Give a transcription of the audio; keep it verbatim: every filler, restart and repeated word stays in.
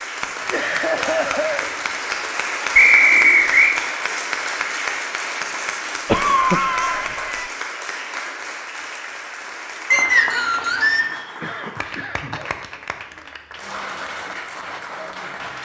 (no speech)